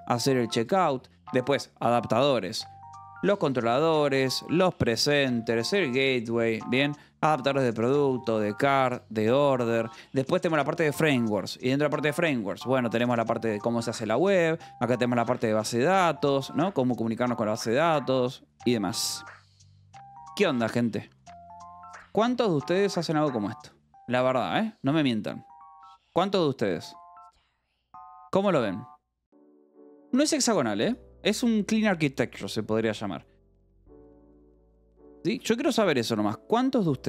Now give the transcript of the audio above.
hacer el checkout. Después, adaptadores. Los controladores, los presenters, el gateway, bien, adaptadores de producto, de cart, de order. Después tenemos la parte de frameworks. Y dentro de la parte de frameworks, bueno, tenemos la parte de cómo se hace la web. Acá tenemos la parte de base de datos, ¿no? Cómo comunicarnos con la base de datos y demás. ¿Qué onda, gente? ¿Cuántos de ustedes hacen algo como esto? La verdad, ¿eh? No me mientan. ¿Cuántos de ustedes? ¿Cómo lo ven? No es hexagonal, ¿eh? Es un clean architecture, se podría llamar. ¿Sí? Yo quiero saber eso nomás. ¿Cuántos de ustedes